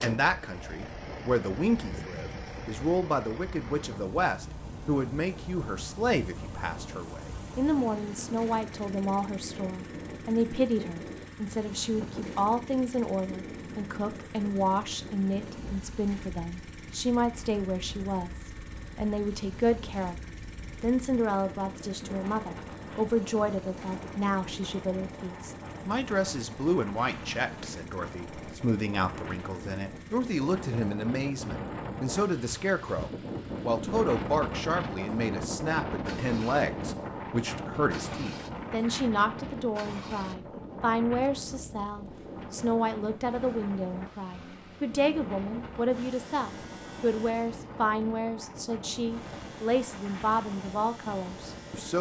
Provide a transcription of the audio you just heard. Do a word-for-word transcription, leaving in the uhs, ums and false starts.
And that country, where the Winkies live, is ruled by the Wicked Witch of the West, who would make you her slave if you passed her way. In the morning Snow White told them all her story, and they pitied her, and said if she would keep all things in order, and cook and wash and knit and spin for them, she might stay where she was, and they would take good care of her. Then Cinderella brought the dish to her mother, overjoyed at the thought that now she should go to the feast. "My dress is blue and white checked," said Dorothy, smoothing out the wrinkles in it. Dorothy looked at him in amazement, and so did the Scarecrow, while Toto barked sharply and made a snap at the tin legs, which hurt his teeth. Then she knocked at the door and cried, "Fine wares to sell." Snow White looked out of the window and cried, "Good day, good woman, what have you to sell?" "Good wares, fine wares," said she, "laces and bobbins of all colors." So